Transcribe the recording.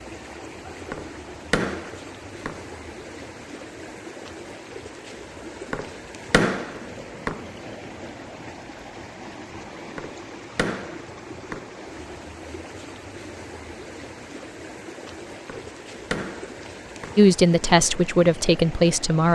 Used in the test which would have taken place tomorrow.